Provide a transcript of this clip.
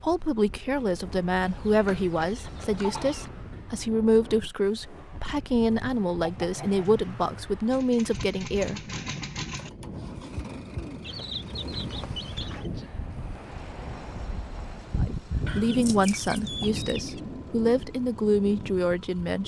"Palpably careless of the man, whoever he was," said Eustace, as he removed the screws, packing an animal like this in a wooden box with no means of getting air. Leaving one son, Eustace, who lived in the gloomy Georgian mansion.